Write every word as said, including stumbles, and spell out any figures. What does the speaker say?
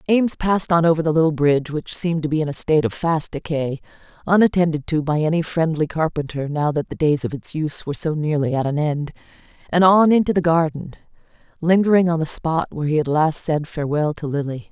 Ames passed on over the little bridge, which seemed to be in a state of fast decay, unattended to by any friendly carpenter now that the days of its use were so nearly at an end, and on into the garden, lingering on the spot where he had last said farewell to Lily.